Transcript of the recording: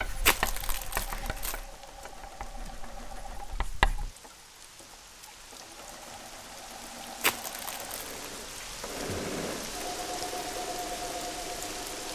(no speech)